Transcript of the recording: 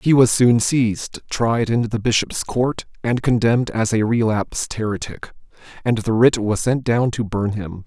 He was soon seized, tried in the bishop's court, and condemned as a relapsed heretic, and the writ was sent down to burn him.